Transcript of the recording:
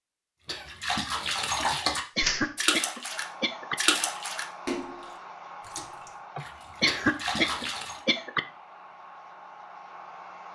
(no speech)